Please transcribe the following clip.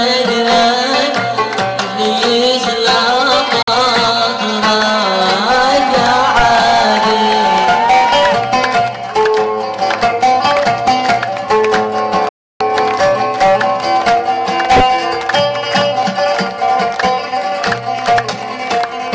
(no speech)